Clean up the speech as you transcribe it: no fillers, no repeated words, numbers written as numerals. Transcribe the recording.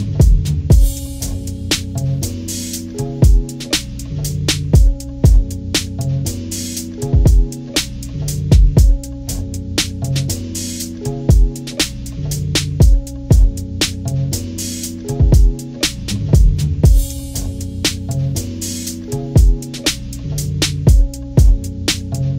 (no speech)